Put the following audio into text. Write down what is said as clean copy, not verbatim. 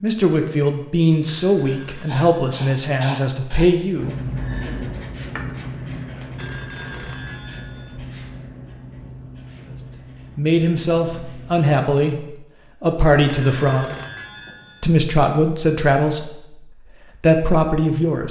Mr. Wickfield being so weak and helpless in his hands as to pay you. Made himself, unhappily, a party to the fraud. To Miss Trotwood, said Traddles, that property of yours.